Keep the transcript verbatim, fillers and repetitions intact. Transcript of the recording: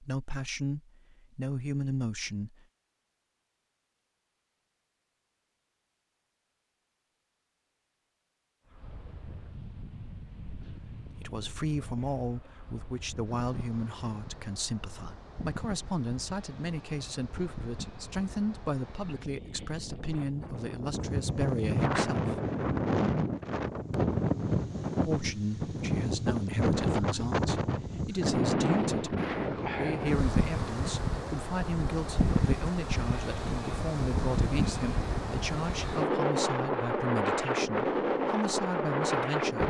no passion, no human emotion, it was free from all with which the wild human heart can sympathize. My correspondent cited many cases in proof of it, strengthened by the publicly expressed opinion of the illustrious Berryer himself. Fortune, which he has now inherited from his aunt, it is his duty to marry. We, hearing the evidence, would find him guilty of the only charge that can be formally brought against him, the charge of homicide by premeditation. Homicide by misadventure